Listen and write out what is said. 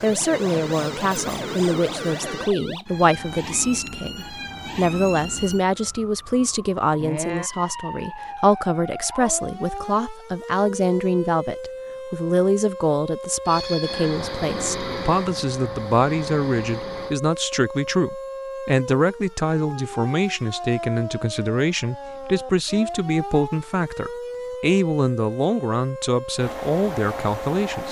There is certainly a royal castle, in the which lives the queen, the wife of the deceased king. Nevertheless, His Majesty was pleased to give audience in this hostelry, all covered expressly with cloth of Alexandrine velvet, with lilies of gold at the spot where the king was placed. Hypothesis that the bodies are rigid is not strictly true, and directly tidal deformation is taken into consideration, it is perceived to be a potent factor, able in the long run to upset all their calculations.